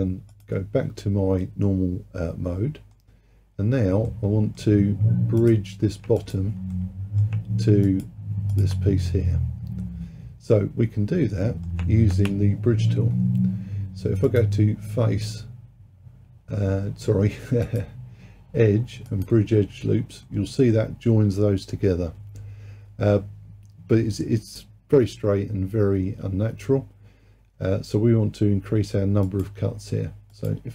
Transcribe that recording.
Go back to my normal mode, and now I want to bridge this bottom to this piece here. So we can do that using the bridge tool. So if I go to face, edge and bridge edge loops, you'll see that joins those together, but it's very straight and very unnatural. So we want to increase our number of cuts here. So if